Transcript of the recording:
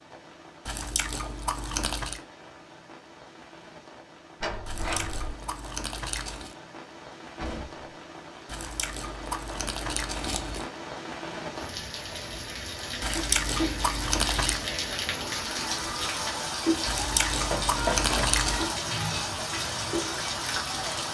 (no speech)